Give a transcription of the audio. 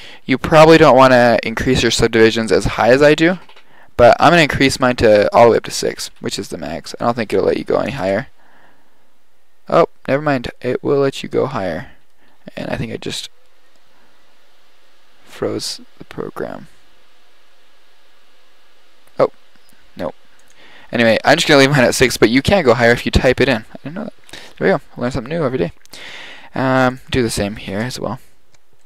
You probably don't want to increase your subdivisions as high as I do, but I'm going to increase mine to all the way up to 6, which is the max. I don't think it'll let you go any higher. Oh, never mind. It will let you go higher. And I think I just froze the program. Oh, nope. Anyway, I'm just going to leave mine at 6, but you can go higher if you type it in. I didn't know that. There we go. Learn something new every day. Do the same here as well.